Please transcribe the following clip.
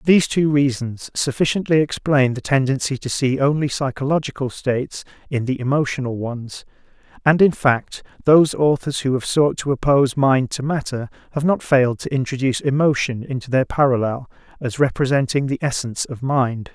These two reasons sufficiently explain the tendency to see only psychological states in the emotional ones. And in fact, those authors who have sought to oppose mind to matter have not failed to introduce emotion into their parallel as representing the essence of mind.